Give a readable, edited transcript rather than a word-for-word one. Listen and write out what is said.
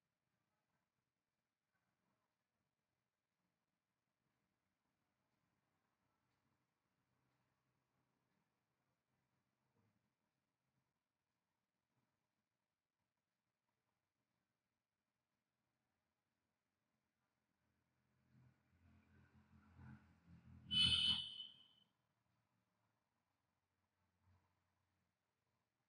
(no speech)